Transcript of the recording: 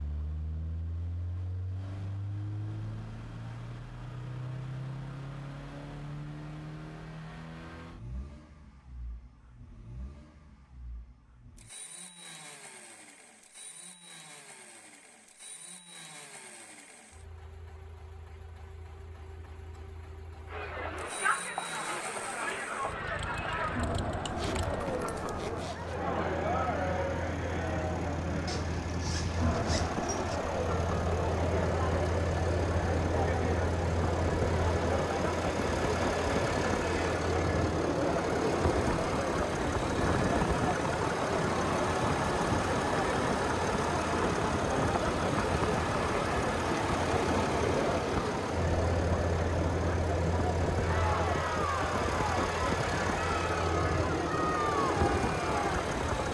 (no speech)